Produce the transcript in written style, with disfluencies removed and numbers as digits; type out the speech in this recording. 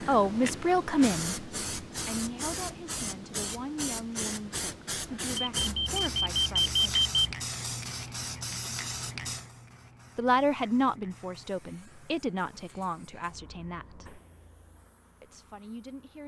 Oh, Miss Brill, come in. And he held out his hand to the one young woman clerk, who drew back in horrified fright. The latter had not been forced open. It did not take long to ascertain that. It's funny you didn't hear